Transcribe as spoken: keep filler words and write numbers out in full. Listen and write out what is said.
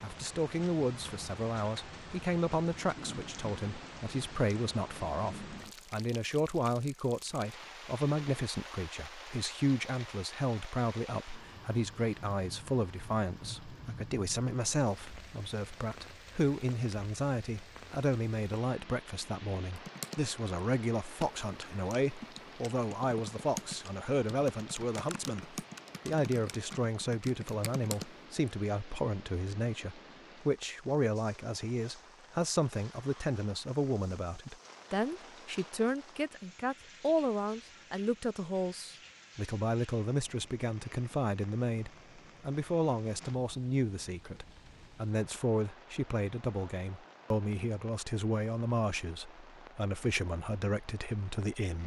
After stalking the woods for several hours, he came upon the tracks which told him that his prey was not far off, and in a short while he caught sight of a magnificent creature, his huge antlers held proudly up, and his great eyes full of defiance. "I could do with something myself," observed Pratt, who, in his anxiety, had only made a light breakfast that morning. This was a regular fox hunt, in a way, although I was the fox and a herd of elephants were the huntsmen. The idea of destroying so beautiful an animal seemed to be abhorrent to his nature, which, warrior-like as he is, has something of the tenderness of a woman about it. Then she turned Kit and Kat all around and looked at the holes. Little by little the mistress began to confide in the maid, and before long Esther Mawson knew the secret, and thenceforward she played a double game. Told me he had lost his way on the marshes, and a fisherman had directed him to the inn.